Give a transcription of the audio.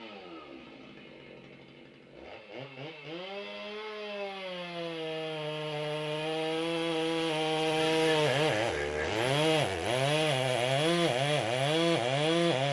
(no speech)